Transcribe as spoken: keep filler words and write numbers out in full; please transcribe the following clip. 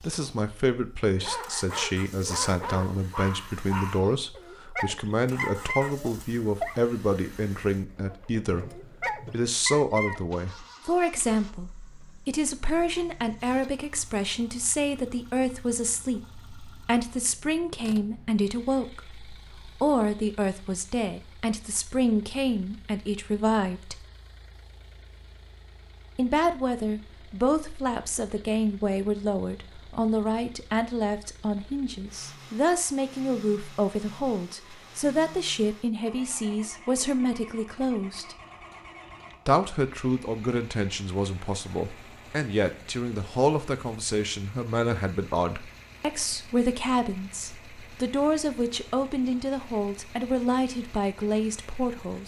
"This is my favourite place," said she as they sat down on a bench between the doors, which commanded a tolerable view of everybody entering at either. "It is so out of the way. For example, it is a Persian and Arabic expression to say that the earth was asleep, and the spring came and it awoke, or the earth was dead, and the spring came and it revived." In bad weather, both flaps of the gangway were lowered, on the right and left on hinges, thus making a roof over the hold, so that the ship in heavy seas was hermetically closed. Doubt her truth or good intentions was impossible, and yet, during the whole of their conversation, her manner had been odd. Next were the cabins, the doors of which opened into the hold and were lighted by glazed portholes,